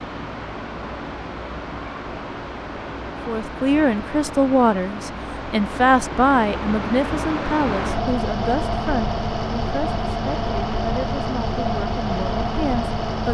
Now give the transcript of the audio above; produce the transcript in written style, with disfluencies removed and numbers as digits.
Forth clear and crystal waters, and fast by a magnificent palace whose august front impressed the spectator that it was not the work of mortal hands, but